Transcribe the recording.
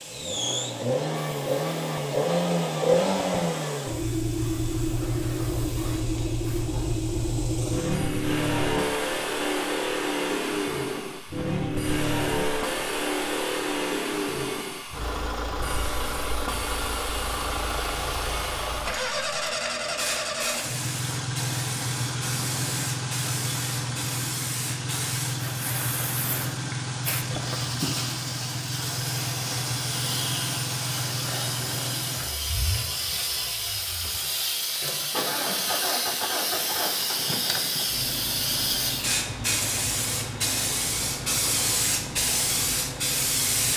(no speech)